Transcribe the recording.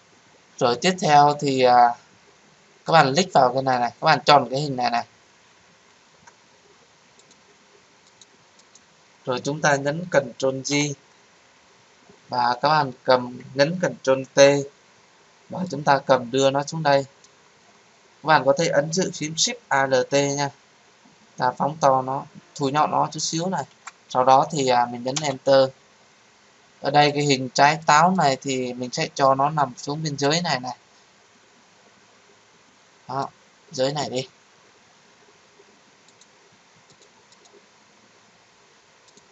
Rồi tiếp theo thì các bạn click vào cái này này, các bạn chọn cái hình này này. Rồi chúng ta nhấn Ctrl G và các bạn nhấn Ctrl T và chúng ta cầm đưa nó xuống đây. Các bạn có thể ấn giữ phím Shift Alt nha. Ta phóng to nó, thu nhỏ nó chút xíu này. Sau đó thì mình nhấn Enter. Ở đây cái hình trái táo này thì mình sẽ cho nó nằm xuống bên dưới này này. Đó, dưới này đi.